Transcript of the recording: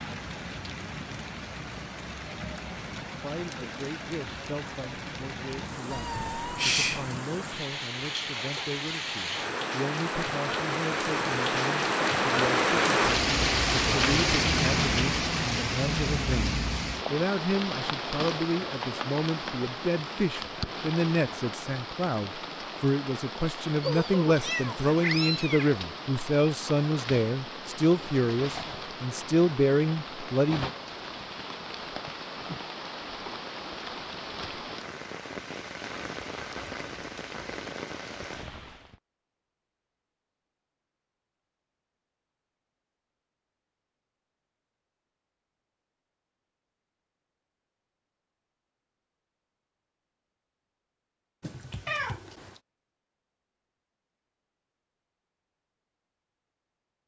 Find a great dish self-motivates to run. They can find no point on which to vent their ridicule. The only precautions they have taken in times of large difficulty is to leave this tragedy in the hands of a friend. Without him I should probably at this moment be a dead fish in the nets at St. Cloud, for it was a question of nothing less than throwing me into the river. Roussel's son was there, still furious, and still bearing bloody